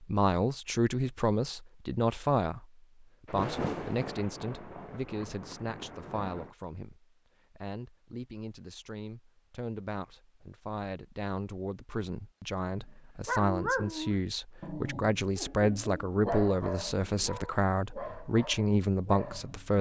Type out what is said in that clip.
Miles, true to his promise, did not fire, but the next instant Vickers had snatched the firelock from him, and, leaping into the stream, turned about and fired down toward the prison giant. A silence ensues, which gradually spreads like a ripple over the surface of the crowd, reaching even the bunks at the further